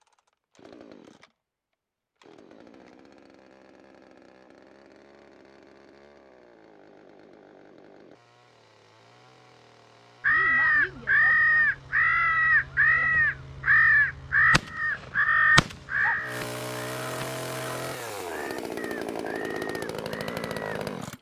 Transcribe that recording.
(no speech)